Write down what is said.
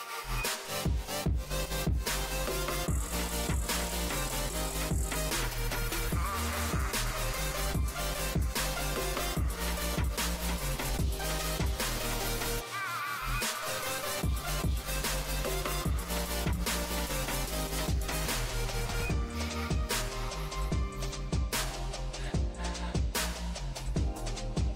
(no speech)